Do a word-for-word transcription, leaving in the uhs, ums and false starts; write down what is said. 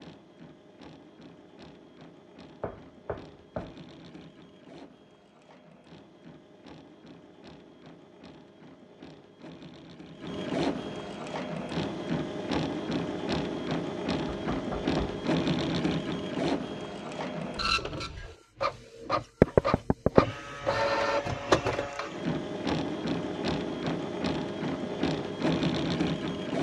(no speech)